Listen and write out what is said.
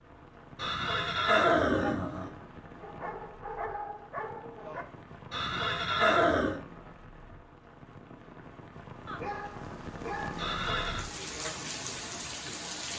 (no speech)